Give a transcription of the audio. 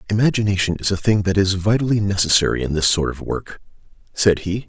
"Imagination is a thing that is vitally necessary in this sort of work," said he.